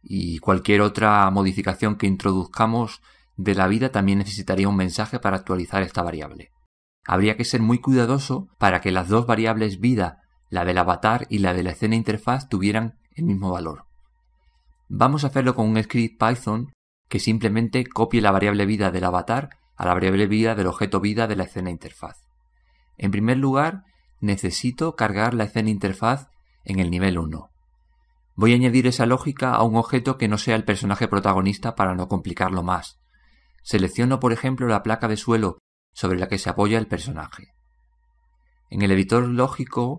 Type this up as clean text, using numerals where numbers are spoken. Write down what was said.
y cualquier otra modificación que introduzcamos de la vida también necesitaría un mensaje para actualizar esta variable. Habría que ser muy cuidadoso para que las dos variables vida, la del avatar y la de la escena interfaz, tuvieran el mismo valor. Vamos a hacerlo con un script Python que simplemente copie la variable vida del avatar a la variable vida del objeto vida de la escena interfaz. En primer lugar, necesito cargar la escena interfaz en el nivel 1. Voy a añadir esa lógica a un objeto que no sea el personaje protagonista para no complicarlo más. Selecciono, por ejemplo, la placa de suelo sobre la que se apoya el personaje. En el editor lógico